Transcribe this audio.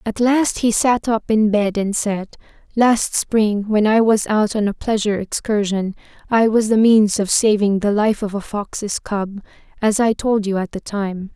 At last he sat up in bed and said, "Last spring, when I was out on a pleasure excursion, I was the means of saving the life of a fox's cub, as I told you at the time.